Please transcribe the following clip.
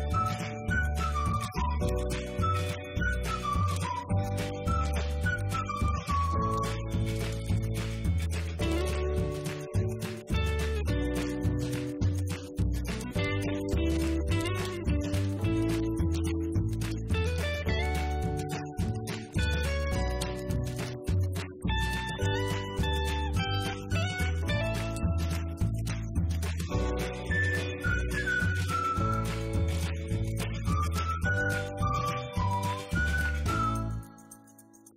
(no speech)